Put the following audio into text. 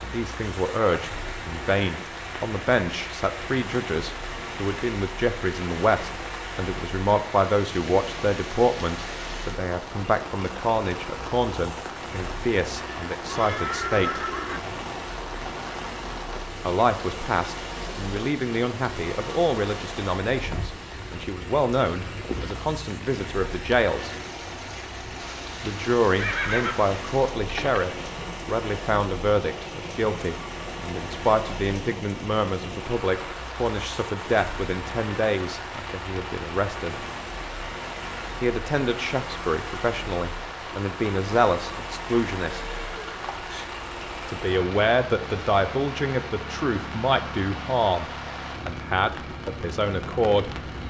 These things were urged in vain. On the bench sat 3 judges who had been with Jeffreys in the West, and it was remarked by those who watched their deportment that they had come back from the carnage at Taunton in a fierce and excited state. Her life was passed in relieving the unhappy of all religious denominations, and she was well known as a constant visitor of the jails. The jury, named by a courtly sheriff, readily found a verdict of guilty, and in spite of the indignant murmurs of the public, Cornish suffered death within 10 days after he had been arrested. He had attended Shaftesbury professionally and had been a zealous exclusionist. To be aware that the divulging of the truth might do harm, and had, of his own accord,